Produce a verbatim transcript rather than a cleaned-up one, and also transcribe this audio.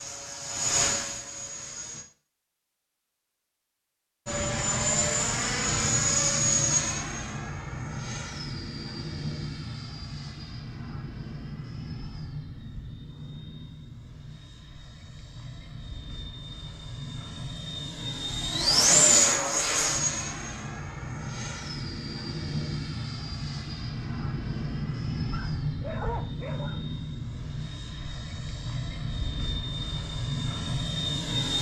(no speech)